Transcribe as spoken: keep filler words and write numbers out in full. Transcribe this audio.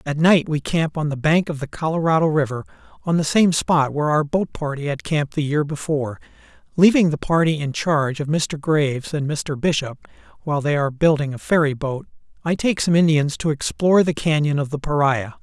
At night, we camp on the bank of the Colorado River on the same spot where our boat party had camped the year before, leaving the party in charge of Mister Graves and Mister Bishop while they are building a ferry boat. I take some Indians to explore the canyon of the Paria.